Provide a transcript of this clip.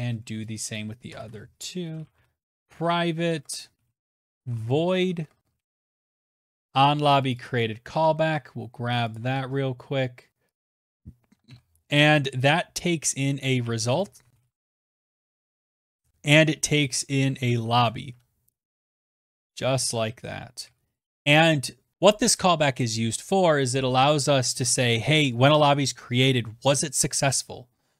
and do the same with the other two. Private void on lobby created callback. We'll grab that real quick. And that takes in a result. And it takes in a lobby. Just like that. And what this callback is used for is it allows us to say, hey, when a lobby is created, was it successful?